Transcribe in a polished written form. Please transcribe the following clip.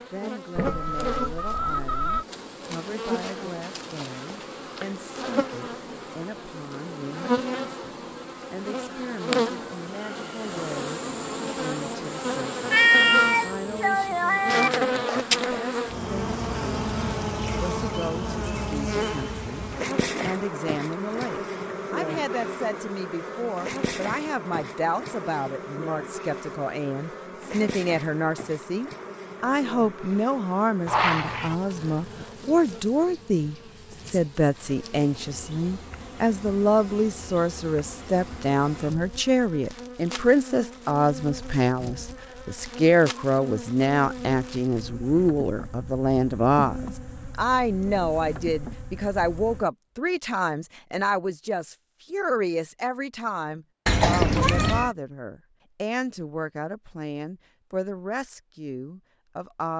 Then Glinda made a little island, covered by a glass dome, and sunk it in a pond near her castle, and experimented in magical ways to bring it to the surface. Finally she concluded that the best thing to do was to go to the Sneezy country and examine the lake. "I've had that said to me before, but I have my doubts about it," remarked skeptical Anne, sniffing at her narcissi. "I hope no harm has come to Ozma or Dorothy," said Betsey anxiously, as the lovely sorceress stepped down from her chariot. In Princess Ozma's palace the Scarecrow was now acting as ruler of the Land of Oz. "I know I did, because I woke up 3 times and I was just furious every time," problem that bothered her, and to work out a plan for the rescue of